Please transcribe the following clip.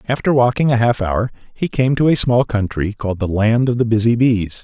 After walking a half hour, he came to a small country called the Land of the Busy Bees.